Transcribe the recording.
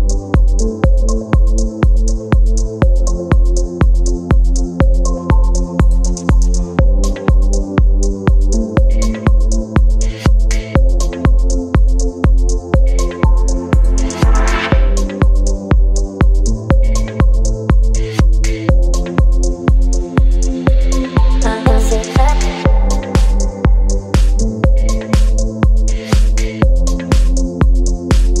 (no speech)